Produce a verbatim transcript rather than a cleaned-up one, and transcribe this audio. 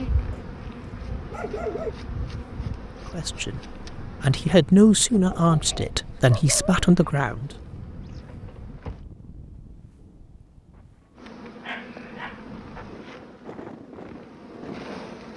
Question. And he had no sooner answered it than he spat on the ground.